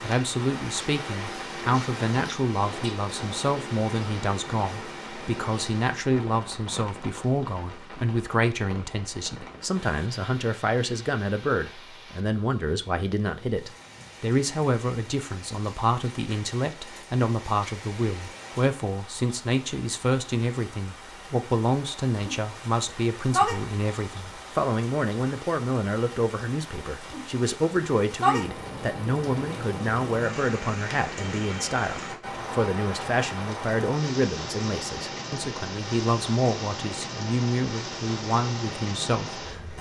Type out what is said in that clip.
but absolutely speaking, out of the natural love he loves himself more than he does God, because he naturally loves himself before God, and with greater intensity. Sometimes a hunter fires his gun at a bird, and then wonders why he did not hit it. There is, however, a difference on the part of the intellect and on the part of the will. Wherefore, since nature is first in everything, what belongs to nature must be a principle in everything. Following morning, when the poor milliner looked over her newspaper, she was overjoyed to read that no woman could now wear a bird upon her hat and be in style, for the newest fashion required only ribbons and laces. Consequently, he loves more what is numerically one with himself